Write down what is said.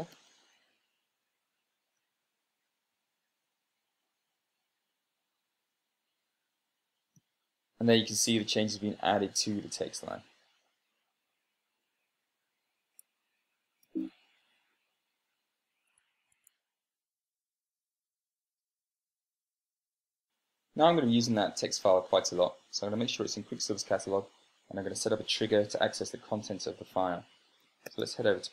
And there you can see the changes being added to the text line. Now I'm going to be using that text file quite a lot, so I'm going to make sure it's in Quicksilver's catalog, and I'm going to set up a trigger to access the contents of the file. So let's head over to